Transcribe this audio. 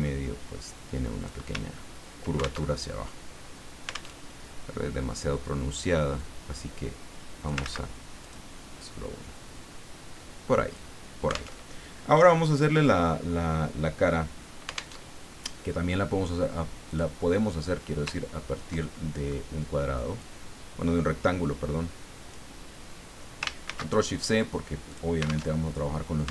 medio pues tiene una pequeña curvatura hacia abajo, pero es demasiado pronunciada, así que vamos a solo por ahí. Ahora vamos a hacerle la cara, que también la podemos hacer, quiero decir, a partir de un cuadrado, bueno, de un rectángulo, perdón. Control Shift C, porque obviamente vamos a trabajar con los